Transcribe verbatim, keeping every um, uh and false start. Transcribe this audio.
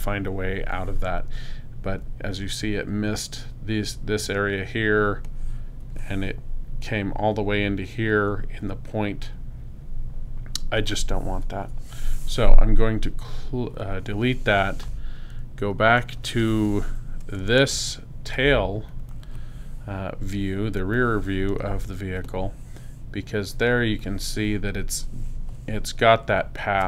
find a way out of that. But as you see, it missed these this area here, and it came all the way into here in the point. I just don't want that. So I'm going to uh, delete that, go back to this tail uh, view, the rear view of the vehicle, because there you can see that it's it's got that path